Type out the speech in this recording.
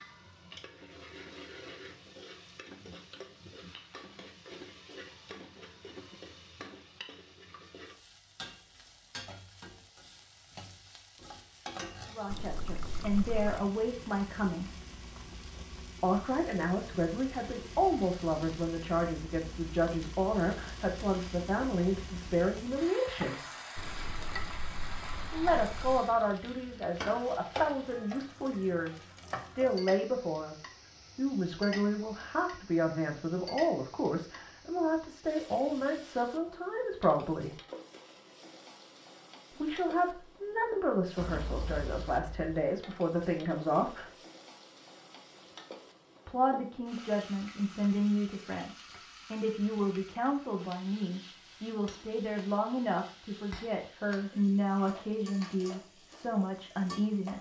Rochester, and there awaits my coming. Arkwright and Alex Gregory had been almost lovers when the charges against the judge's honor had plunged the family into despair and humiliation. Let us go about our duties as though 1,000 useful years still lay before us. You, Miss Gregory, will have to be on hands with them all, of course, and will have to stay all night several times, probably. We shall have numberless rehearsals during those last 10 days before the thing comes off. Applaud the king's judgment in sending you to France, and if you will be counseled by me, you will stay there long enough to forget her who now occasions you so much uneasiness.